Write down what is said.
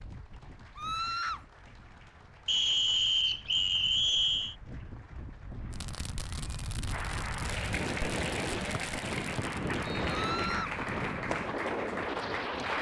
(no speech)